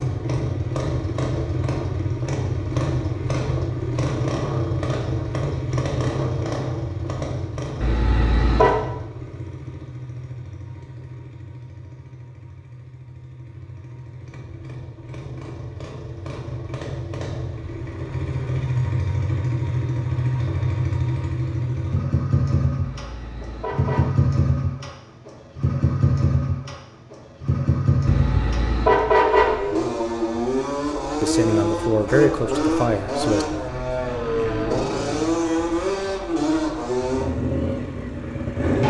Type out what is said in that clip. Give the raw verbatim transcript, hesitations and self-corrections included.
Sitting on the floor very close to the fire, so